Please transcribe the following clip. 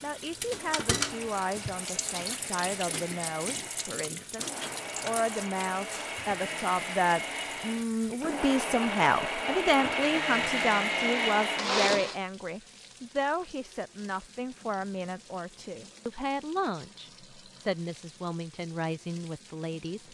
Now, if you have the two eyes on the same side of the nose, for instance, or the mouth at the top, that would be some help. Evidently, Humpty Dumpty was very angry, though he said nothing for a minute or two. "You've had lunch," said Mrs. Wilmington, rising with the ladies.